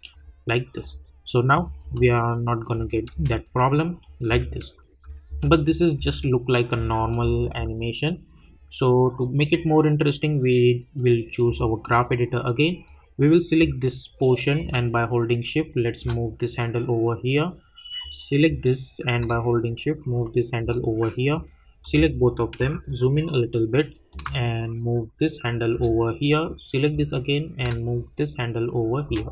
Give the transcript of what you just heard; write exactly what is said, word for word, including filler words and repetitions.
like this. So now we are not gonna get that problem like this, but this is just look like a normal animation. So to make it more interesting, we will choose our graph editor again. We will select this portion, and by holding shift, let's move this handle over here. Select this, and by holding shift, move this handle over here. Select both of them, zoom in a little bit and move this handle over here. Select this again and move this handle over here.